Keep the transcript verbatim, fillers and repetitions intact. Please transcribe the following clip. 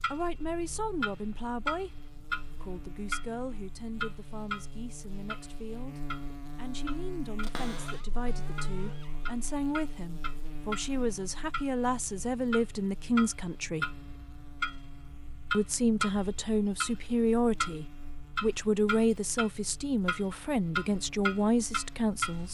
"A right merry song, Robin Ploughboy," called the goose girl who tended the farmer's geese in the next field, and she leaned on the fence that divided the two and sang with him, for she was as happy a lass as ever lived in the king's country. It would seem to have a tone of superiority, which would array the self-esteem of your friend against your wisest counsels.